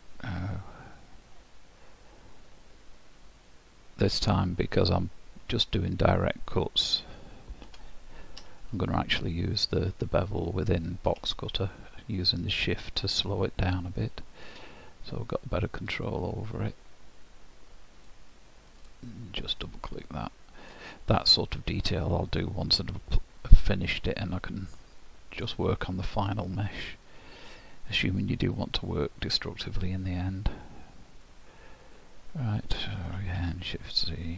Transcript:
this time, because I'm just doing direct cuts, I'm going to actually use the bevel within Box Cutter, using the shift to slow it down a bit, so I've got better control over it. Just double click that. That sort of detail I'll do once I've finished it and I can just work on the final mesh, assuming you do want to work destructively in the end. Right, again, Shift Z.